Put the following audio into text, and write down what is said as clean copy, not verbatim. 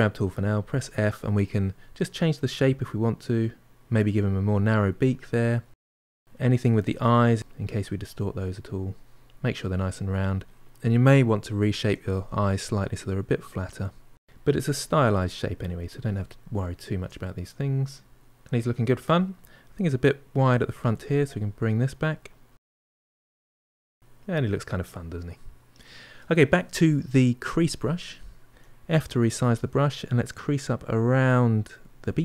grab tool for now, press F, and we can just change the shape if we want to, maybe give him a more narrow beak there. Anything with the eyes, in case we distort those at all, make sure they're nice and round. And you may want to reshape your eyes slightly so they're a bit flatter. But it's a stylized shape anyway, so don't have to worry too much about these things. And he's looking good fun. I think it's a bit wide at the front here, so we can bring this back. And he looks kind of fun, doesn't he? Okay, back to the crease brush. F to resize the brush, and let's crease up around